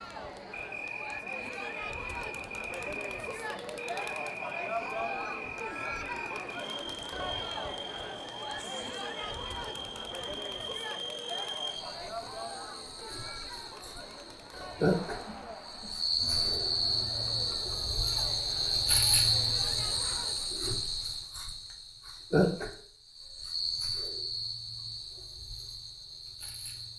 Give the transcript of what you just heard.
(no speech)